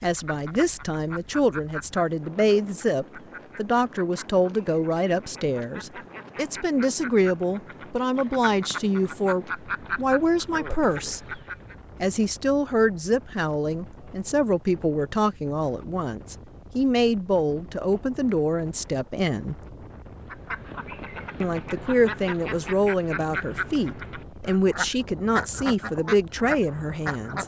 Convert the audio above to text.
As by this time the children had started to bathe Zip, the doctor was told to go right upstairs. "It's been disagreeable, but I'm obliged to you for—why, where's my purse?" As he still heard Zip howling, and several people were talking all at once, he made bold to open the door and step in. Like the queer thing that was rolling about her feet, and which she could not see for the big tray in her hands.